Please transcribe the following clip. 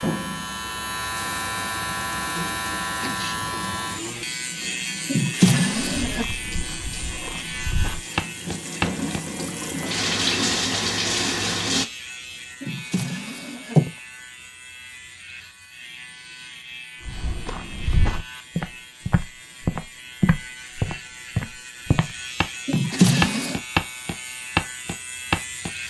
(no speech)